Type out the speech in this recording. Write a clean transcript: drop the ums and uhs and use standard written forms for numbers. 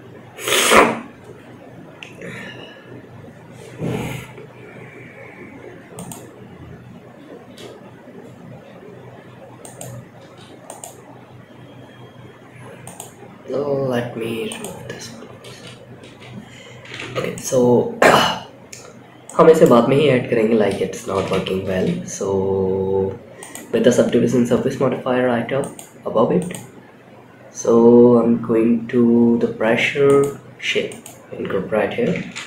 Let me remove this one. Okay, so हम इसे बाद में ही ऐड करेंगे, like it's not working well. So with the subdivision surface modifier right up above it, so I'm going to the pressure shape, incorporate here.